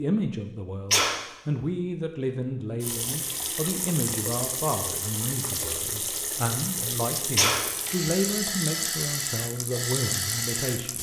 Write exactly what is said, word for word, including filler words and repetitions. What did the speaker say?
the image of the world, and we that live and lay in it are the image of our Father who made the world, and, like him, we labour to make for ourselves a worthy habitation.